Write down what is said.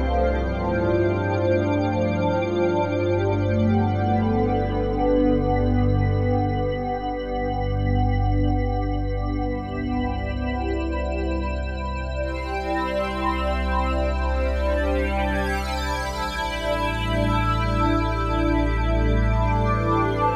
(no speech)